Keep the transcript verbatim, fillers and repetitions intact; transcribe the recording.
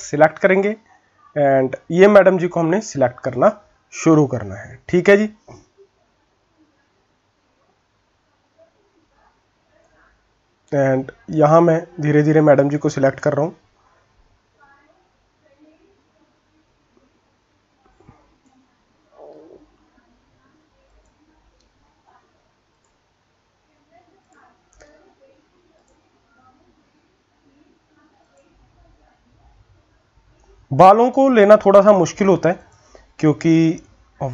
Select करेंगे and ये madam जी को हमने सिलेक्ट करना शुरू करना है। ठीक है जी। एंड यहां मैं धीरे धीरे मैडम जी को सिलेक्ट कर रहा हूं। बालों को लेना थोड़ा सा मुश्किल होता है क्योंकि